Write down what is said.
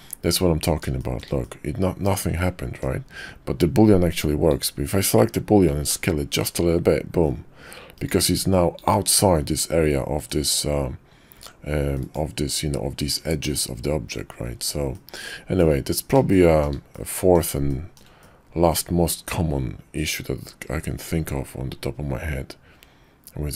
That's what I'm talking about. Look, nothing happened, right? But the Boolean actually works. But if I select the Boolean and scale it just a little bit, boom, because it's now outside this area of this of these edges of the object, right? So anyway, that's probably a fourth and last most common issue that I can think of on the top of my head